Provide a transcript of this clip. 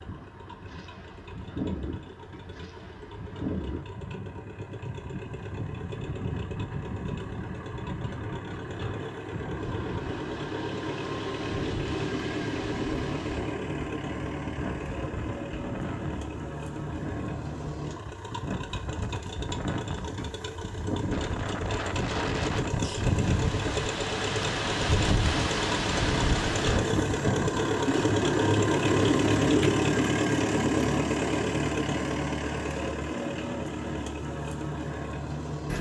(no speech)